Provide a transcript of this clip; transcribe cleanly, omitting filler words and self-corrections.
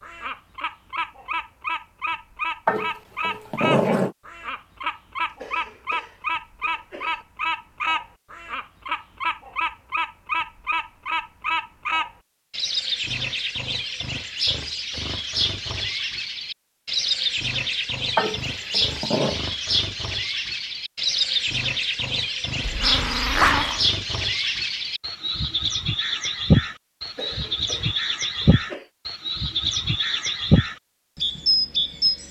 (no speech)